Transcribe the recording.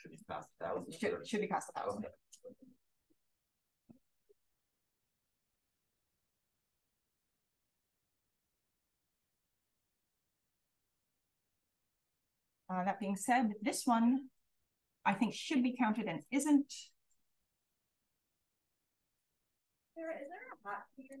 Should be past 1,000. Should be past 1,000. That being said, this one I think should be counted and isn't. Sarah, is there a hot here?